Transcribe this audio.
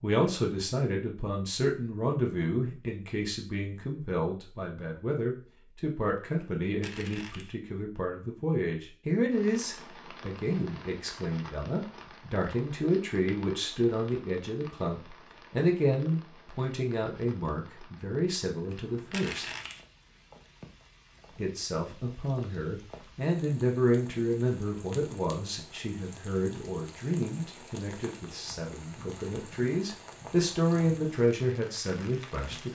We also decided upon certain rendezvous in case of being compelled, by bad weather, to part company at any particular part of the voyage. "Here it is!" again exclaimed Ella, darting to a tree which stood on the edge of the clump, and again pointing out a mark very similar to the first, itself upon her, and endeavoring to remember what it was she had heard or dreamed connected with 7 cocoa-nut trees. The story of the treasure had suddenly flashed